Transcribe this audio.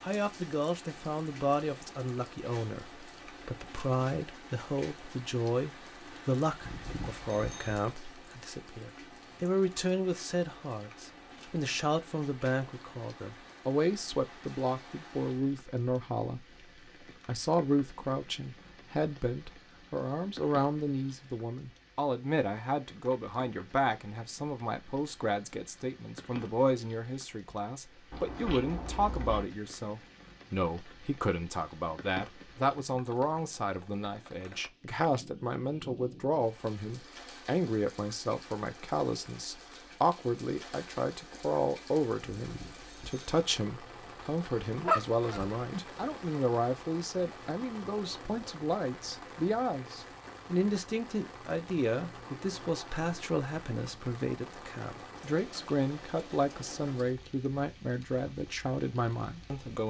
High up the gulch they found the body of its unlucky owner, but the pride, the hope, the joy, the luck of Roaring Camp had disappeared. They were returning with sad hearts, and the shout from the bank recalled them. Away swept the block before Ruth and Norhala. I saw Ruth crouching, head bent, her arms around the knees of the woman. I'll admit I had to go behind your back and have some of my post-grads get statements from the boys in your history class, but you wouldn't talk about it yourself. No, he couldn't talk about that. That was on the wrong side of the knife edge. Aghast at my mental withdrawal from him, angry at myself for my callousness, awkwardly I tried to crawl over to him, to touch him, comfort him as well as I might. I don't mean the rifle, he said. I mean those points of lights, the eyes. An indistinct idea that this was pastoral happiness pervaded the camp. Drake's grin cut like a sun ray through the nightmare dread that shrouded my mind.